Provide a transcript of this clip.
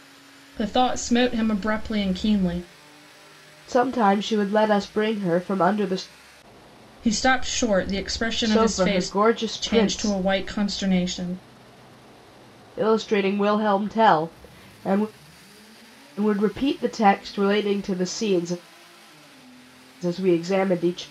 The thought smote him abruptly and keenly. Sometimes she would let us bring her from under the... He stopped short, the expression of his face changed to a white consternation. Illustrating Wilhelm Tell, and would repeat the text relating to the scenes as we examined each